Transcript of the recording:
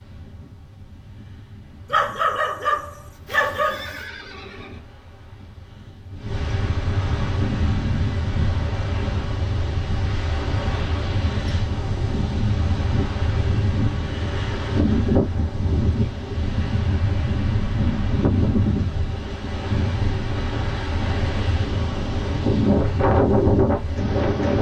(no speech)